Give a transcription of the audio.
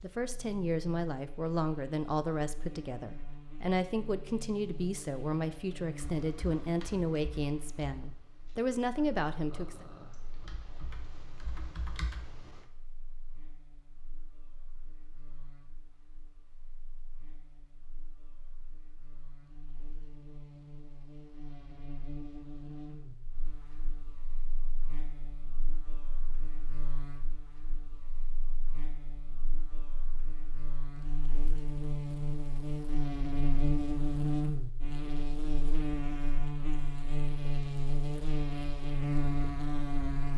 The first 10 years of my life were longer than all the rest put together, and I think would continue to be so were my future extended to an Antinoachian span. There was nothing about him to accept.